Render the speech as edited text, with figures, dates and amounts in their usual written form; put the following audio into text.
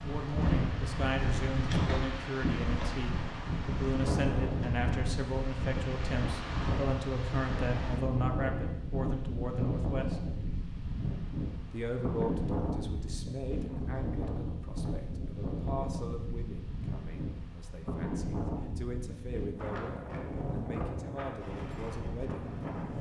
Toward morning, the skies resumed the brilliant purity of its heat. The balloon ascended, and after several ineffectual attempts, fell into a current that, although not rapid, bore them toward the northwest. The overwrought doctors were dismayed and angered at the prospect of a parcel of women coming, as they fancied, to interfere with their work and make it harder than it was already.